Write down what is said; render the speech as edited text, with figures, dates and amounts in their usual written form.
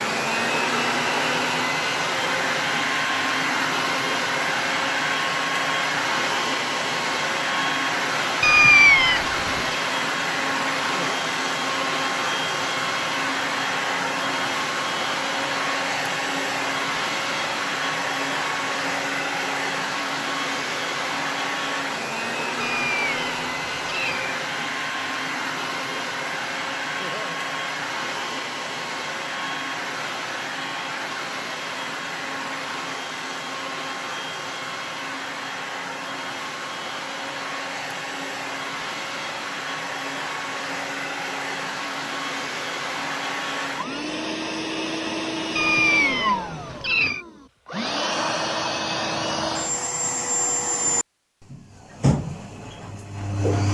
(no speech)